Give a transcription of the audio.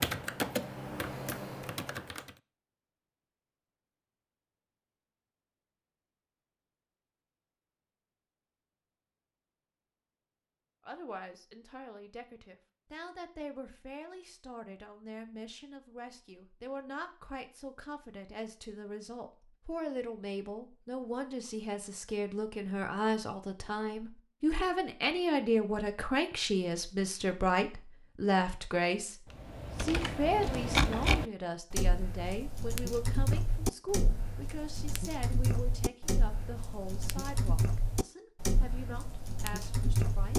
Otherwise entirely decorative. Now that they were fairly started on their mission of rescue, they were not quite so confident as to the result. Poor little Mabel. No wonder she has a scared look in her eyes all the time. You haven't any idea what a crank she is, Mr. Bright, laughed Grace. She fairly snarled at us the other day when we were coming from school because she said we were taking up the whole sidewalk. Listen, have you not? Asked Mr. Bright.